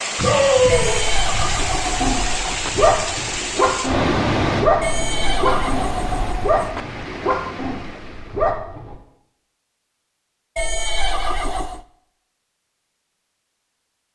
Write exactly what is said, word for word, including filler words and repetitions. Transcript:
(no speech)